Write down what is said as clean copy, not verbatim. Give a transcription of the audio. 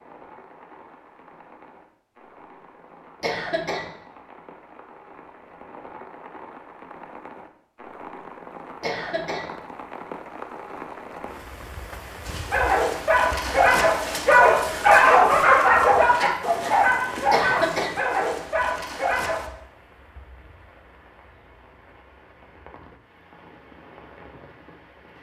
(no speech)